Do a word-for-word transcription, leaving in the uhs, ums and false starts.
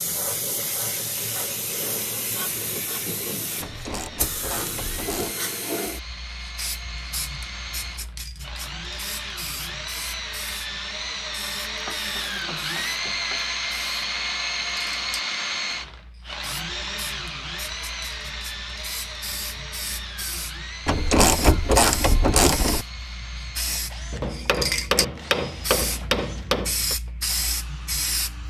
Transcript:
(no speech)